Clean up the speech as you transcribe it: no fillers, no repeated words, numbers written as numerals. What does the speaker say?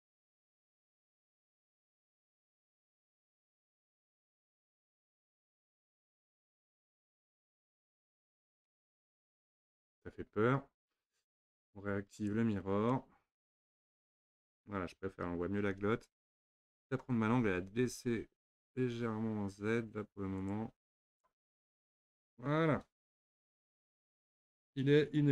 Ça fait peur. On réactive le mirror. Voilà, je préfère, on voit mieux la glotte. Je vais prendre ma langue, elle a baissé légèrement en Z là pour le moment. Voilà. Il est 1h.